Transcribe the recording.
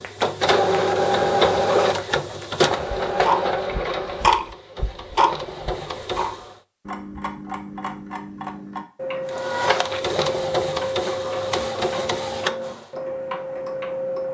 (no speech)